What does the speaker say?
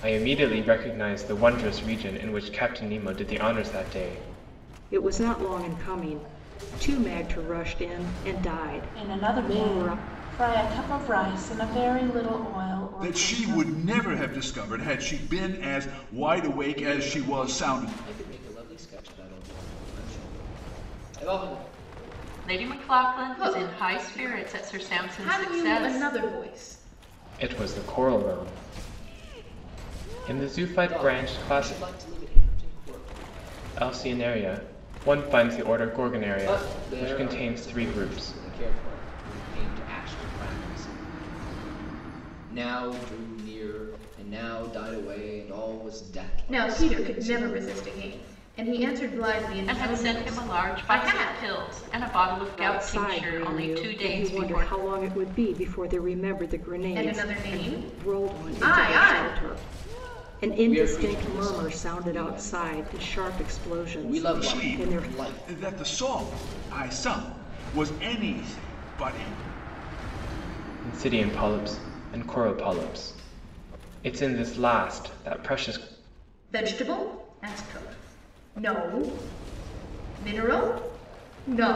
I immediately recognized the wondrous region in which Captain Nemo did the honors that day. It was not long in coming. 2 magter rushed in and died. And another man fry a cup of rice in a very little oil. That she would never have discovered had she been as wide awake as she was sounding. I could make a lovely sketch about old woman. Lady McLaughlin was in high spirits at Sir Samson's success. How do you have another voice? It was the Coral Realm. In the Zoophyte branch class Alcyonaria, one finds the order Gorgonaria, which contains 3 groups. Now drew near, and now died away, and all was death. Now Peter could never resist a game, and he answered blithely and had sent him a large box of pills and a bottle of gout tincture only 2 days before. He wondered how long it would be before they remembered the grenades. And another name? Rolled one into their shelter. An indistinct murmur sounded outside as sharp explosions. We love in their life. That the song I sung was anything but Insidian polyps and coral polyps. It's in this last that precious vegetable? Asked Cook. No. Mineral? No.